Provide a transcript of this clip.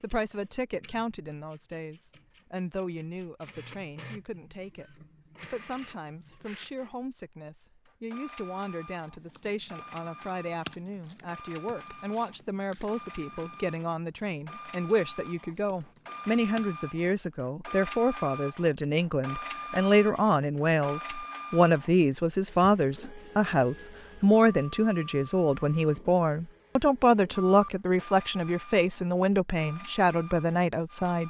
The price of a ticket counted in those days, and though you knew of the train, you couldn't take it. But sometimes, from sheer homesickness, you used to wander down to the station on a Friday afternoon after your work and watch the Mariposa people getting on the train and wish that you could go. Many hundreds of years ago, their forefathers lived in England and later on in Wales. One of these was his father's, a house more than 200 years old when he was born. Oh, don't bother to look at the reflection of your face in the window pane, shadowed by the night outside.